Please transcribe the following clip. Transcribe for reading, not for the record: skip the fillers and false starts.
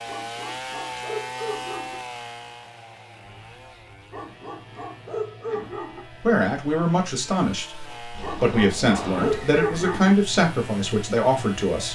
Whereat we were much astonished, but we have since learnt that it was a kind of sacrifice which they offered to us,